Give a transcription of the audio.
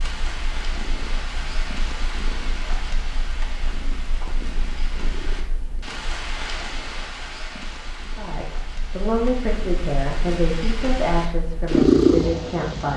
The lonely prickly pear and a heap of ashes from a deserted campfire.